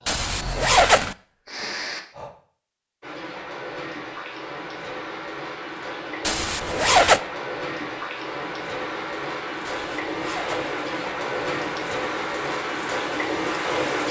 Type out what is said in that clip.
(no speech)